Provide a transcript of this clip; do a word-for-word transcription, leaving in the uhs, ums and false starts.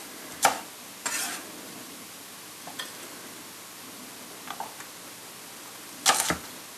(no speech)